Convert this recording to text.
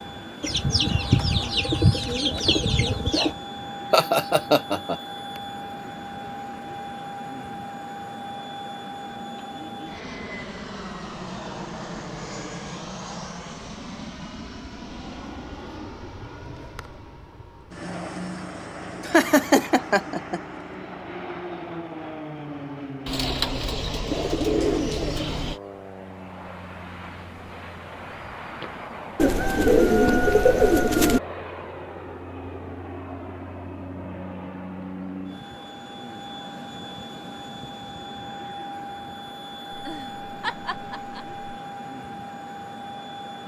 (no speech)